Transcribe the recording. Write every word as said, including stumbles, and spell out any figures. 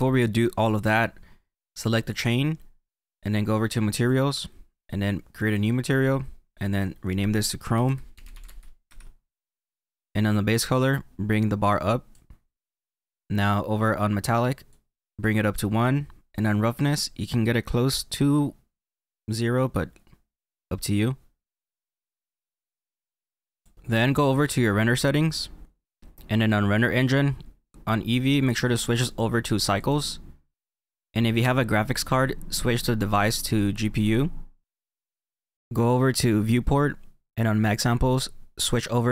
before we do all of that, select the chain and then go over to materials and then create a new material and then rename this to chrome. And on the base color, bring the bar up. Now over on metallic, bring it up to one. And on roughness, you can get it close to zero, but up to you. Then go over to your render settings. And then on render engine, on Eevee, make sure to switch this over to cycles. And if you have a graphics card, switch the device to G P U. Go over to viewport and on max samples, switch over